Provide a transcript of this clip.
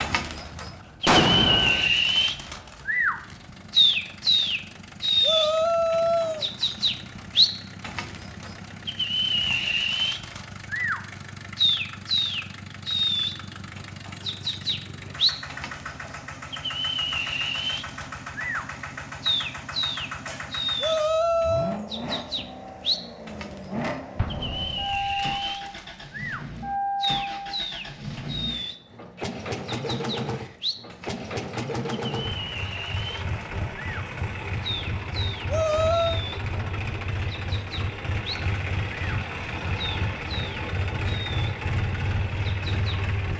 (no speech)